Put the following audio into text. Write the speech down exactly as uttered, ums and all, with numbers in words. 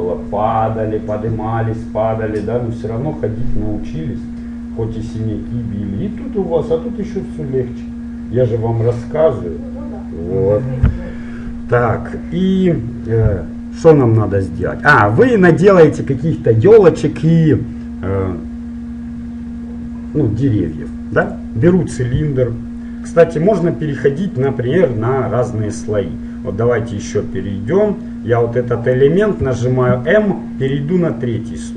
Падали, поднимались, падали, да, но все равно ходить научились, хоть и синяки били. И тут у вас, а тут еще все легче. Я же вам рассказываю. Вот. Так, и э, что нам надо сделать? А, вы наделаете каких-то елочек и э, ну, деревьев, да? Беру цилиндр. Кстати, можно переходить, например, на разные слои. Вот давайте еще перейдем. Я вот этот элемент нажимаю М, перейду на третий слой.